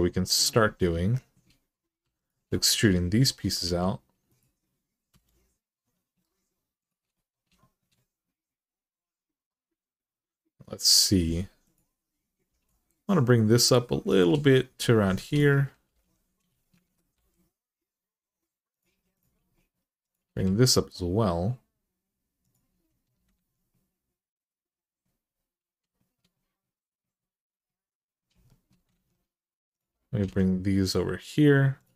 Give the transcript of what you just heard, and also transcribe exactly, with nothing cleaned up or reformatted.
we can start doing extruding these pieces out. Let's see. I want to bring this up a little bit to around here. Bring this up as well. Let me bring these over here.